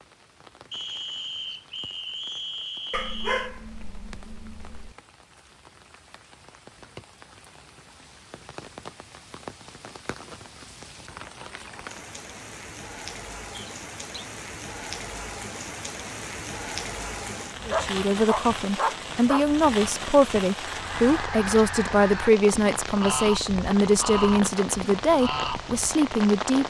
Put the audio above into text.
Over the coffin, and the young novice, Porphyry, who, exhausted by the previous night's conversation and the disturbing incidents of the day, was sleeping with deep